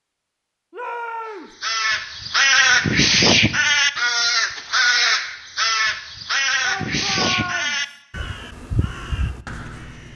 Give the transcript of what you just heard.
(no speech)